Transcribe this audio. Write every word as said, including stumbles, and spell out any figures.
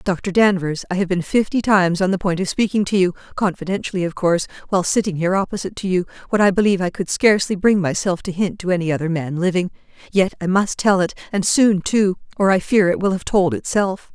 Doctor Danvers, I have been fifty times on the point of speaking to you, confidentially of course, while sitting here opposite to you, what I believe I could scarcely bring myself to hint to any other man living. Yet I must tell it, and soon too, or I fear it will have told itself.